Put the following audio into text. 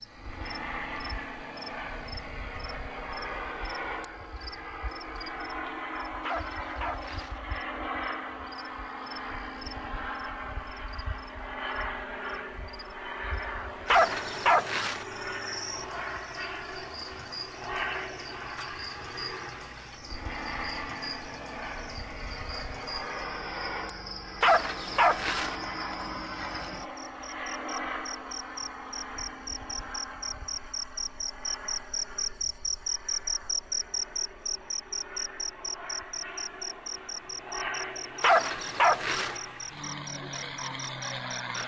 (no speech)